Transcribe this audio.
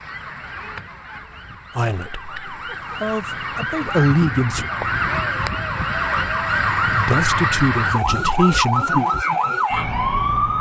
islet of about a league in circle, destitute of vegetation through